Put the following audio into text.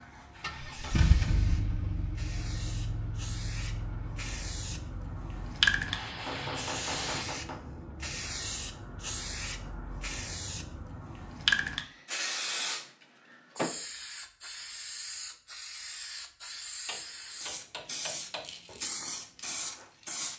(no speech)